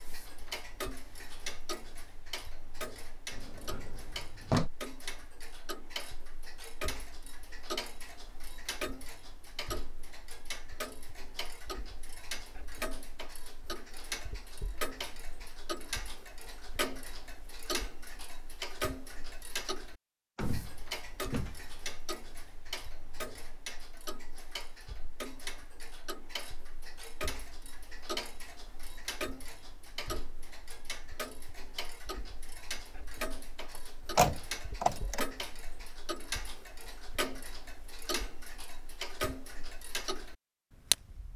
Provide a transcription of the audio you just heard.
(no speech)